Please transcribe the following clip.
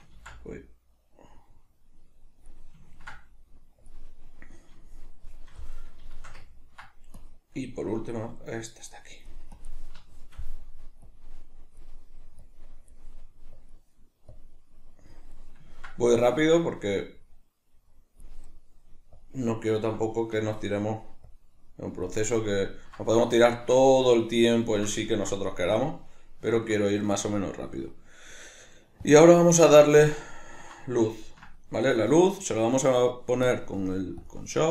Oj. Y por último, esta está aquí. Voy rápido porque no quiero tampoco que nos tiremos en un proceso que nos podemos tirar todo el tiempo en sí que nosotros queramos, pero quiero ir más o menos rápido. Y ahora vamos a darle luz, ¿vale? La luz se la vamos a poner con Shot.